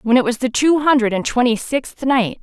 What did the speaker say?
When it was the 226th night,